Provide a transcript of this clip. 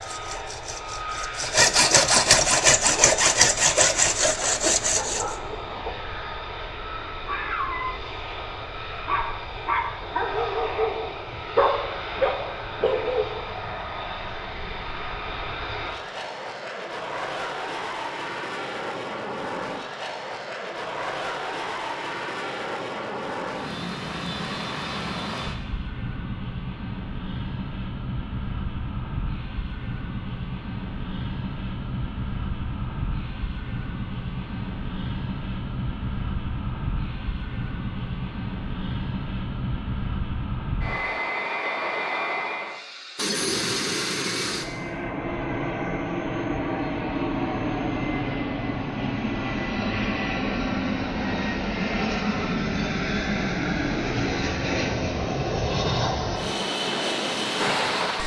(no speech)